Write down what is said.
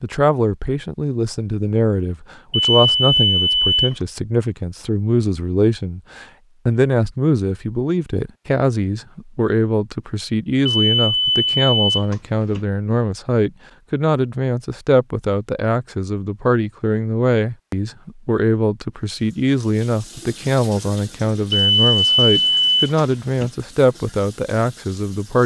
The traveler patiently listened to the narrative, which lost nothing of its portentous significance through Musa's relation, and then asked Musa if he believed it. Qazis were able to proceed easily enough, but the camels, on account of their enormous height, could not advance a step without the axes of the party clearing the way. These were able to proceed easily enough, but the camels, on account of their enormous height, could not advance a step without the axes of the party